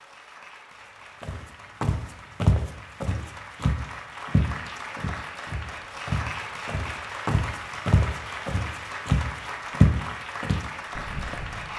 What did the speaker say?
(no speech)